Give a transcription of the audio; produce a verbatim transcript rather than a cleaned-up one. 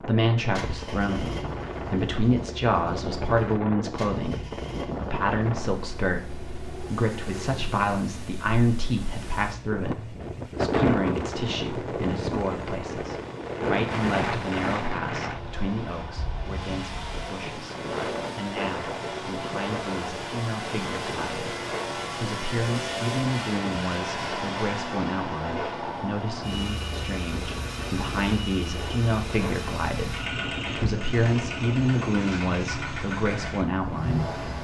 The man-trap was thrown, and between its jaws was part of a woman's clothing, a patterned silk skirt, gripped with such violence that the iron teeth had passed through it, skewering its tissue in a score of places, right and left of the narrow pass between the oaks were dense bushes, and now, in behind was a female figure clad, whose appearance even in the gloom was, though graceful in outline, noticeably strange, and behind these a female figure glided, whose appearance even in the gloom was, though graceful in outline,